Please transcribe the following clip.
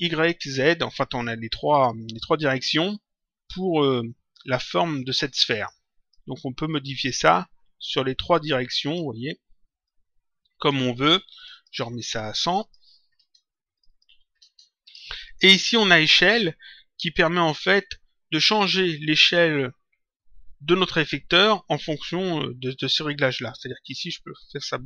Y, Z, en fait on a les trois directions pour la forme de cette sphère. Donc on peut modifier ça sur les 3 directions, vous voyez, comme on veut. Je remets ça à 100. Et ici on a échelle qui permet en fait de changer l'échelle de notre effecteur en fonction de ce réglage là. C'est-à-dire qu'ici je peux faire ça